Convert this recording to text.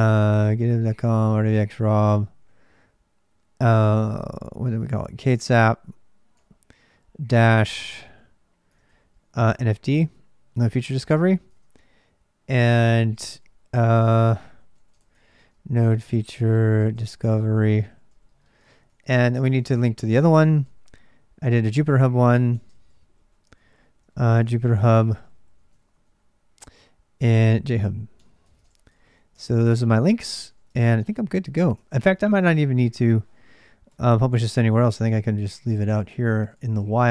GitHub.com, RDX Rob. What do we call it? KSAP dash NFT, no feature discovery, and node feature discovery. And then we need to link to the other one. I did a Jupyter Hub one. Jupyter Hub and JHub. So those are my links, and I think I'm good to go. In fact, I might not even need to publish this anywhere else. I think I can just leave it out here in the wild.